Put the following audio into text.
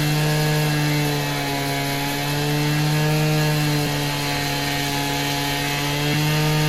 (no speech)